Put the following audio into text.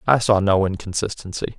I saw no inconsistency.